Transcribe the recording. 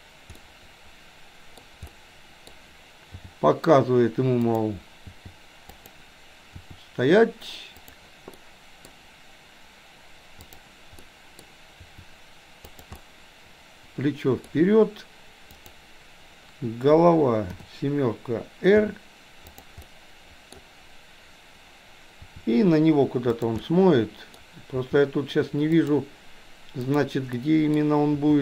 Показывает ему, мол, стоять. Плечо вперед. Голова семерка R. И на него куда-то он смоет. Просто я тут сейчас не вижу, значит, где именно он будет.